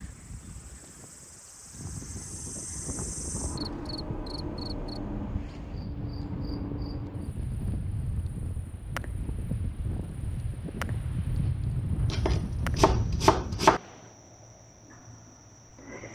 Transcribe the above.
(no speech)